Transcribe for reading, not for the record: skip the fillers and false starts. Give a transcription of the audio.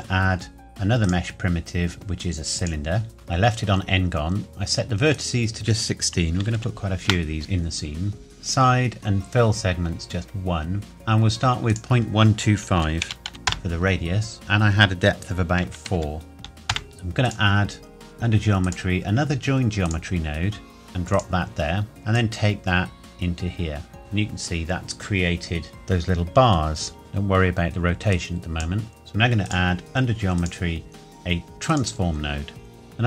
add another mesh primitive, which is a cylinder. I left it on Ngon. I set the vertices to just 16. We're going to put quite a few of these in the seam. Side and fill segments just 1. And we'll start with 0.125 for the radius. And I had a depth of about 4. I'm going to add under geometry another join geometry node and drop that there. And then take that into here. And you can see that's created those little bars. Don't worry about the rotation at the moment. So I'm now going to add under geometry a transform node.